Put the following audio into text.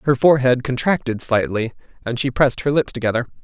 Her forehead contracted slightly, and she pressed her lips together.